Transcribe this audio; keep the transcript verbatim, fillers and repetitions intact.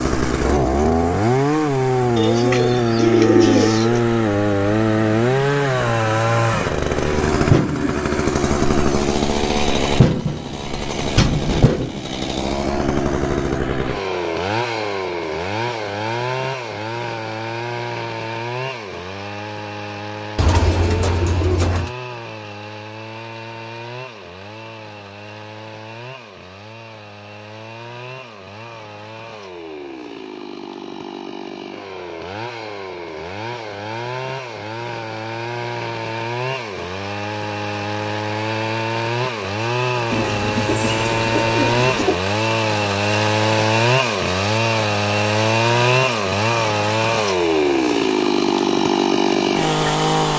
(no speech)